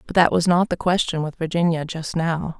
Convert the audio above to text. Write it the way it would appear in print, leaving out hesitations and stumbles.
But that was not the question with Virginia just now.